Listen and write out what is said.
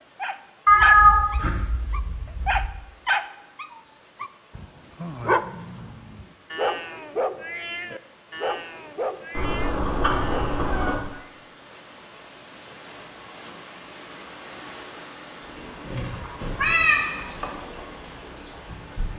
(no speech)